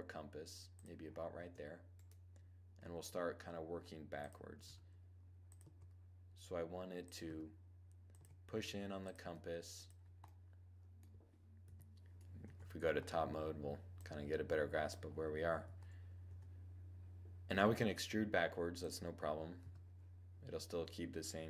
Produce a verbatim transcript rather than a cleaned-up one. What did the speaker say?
compass, maybe about right there. And we'll start kind of working backwards. So I want it to push in on the compass. If we go to top mode, we'll kind of get a better grasp of where we are. And now we can extrude backwards, that's no problem. It'll still keep the same